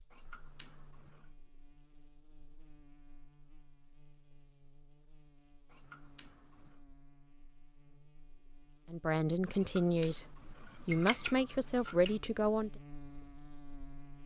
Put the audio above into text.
And Brandon continued, "You must make yourself ready to go on."